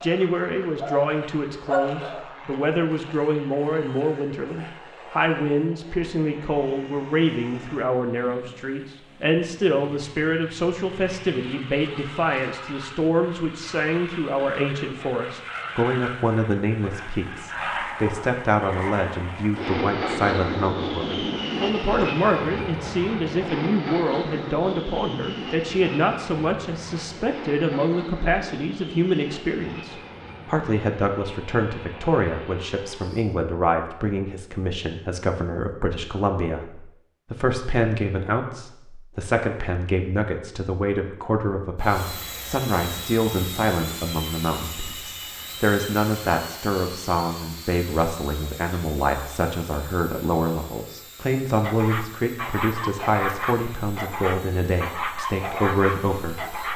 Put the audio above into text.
January was drawing to its close. The weather was growing more and more winterly. High winds, piercingly cold, were raving through our narrow streets. And still the spirit of social festivity bade defiance to the storms which sang through our ancient forest. Going up one of the nameless peaks, they stepped out on a ledge and viewed the white, silent mountain world. On the part of Margaret, it seemed as if a new world had dawned upon her that she had not so much as suspected among the capacities of human experience. Hardly had Douglas returned to Victoria when ships from England arrived bringing his commission as Governor of British Columbia. The first pan gave an ounce, the second pan gave nuggets to the weight of 1/4 pound. Sunrise steals in silence among the mountain peaks. There is none of that stir of song and vague rustling of animal life such as are heard at lower levels. Claims on Williams Creek produced as high as 40 pounds of gold in a day, staked over and over.